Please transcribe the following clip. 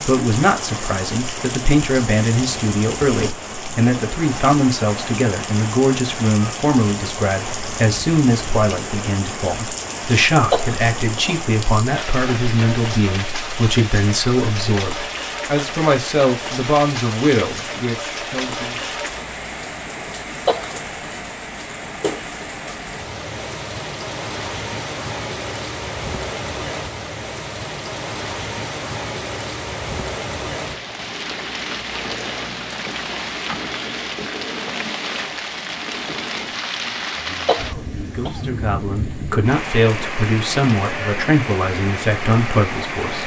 So it was not surprising that the painter abandoned his studio early, and that the three found themselves together in the gorgeous room formerly described as soon as twilight began to fall. The shock had acted chiefly upon that part of his mental being which had been so absorbed. As for myself, the bonds of widow, which held me... Ghost or goblin could not fail to produce somewhat of a tranquilizing effect on Parker's force.